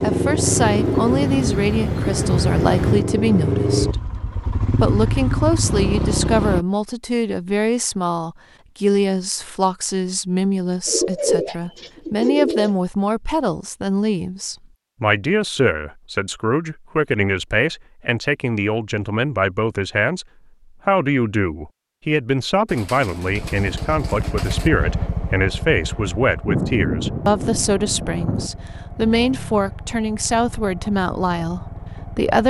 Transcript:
At first sight, only these radiant crystals are likely to be noticed. But looking closely, you discover a multitude of very small gilias, phloxes, mimulus, etc., many of them with more petals than leaves. "My dear sir," said Scrooge, quickening his pace, and taking the old gentleman by both his hands, "how do you do?" He had been sobbing violently in his conflict with the spirit, and his face was wet with tears. Above the Soda Springs, the main fork turning southward to Mount Lyell, the other